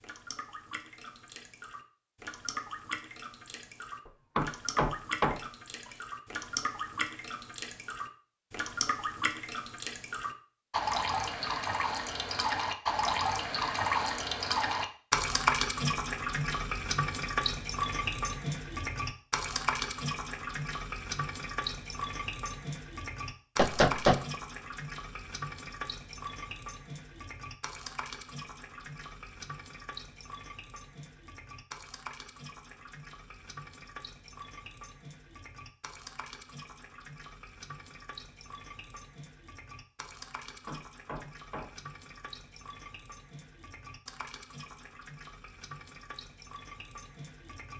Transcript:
(no speech)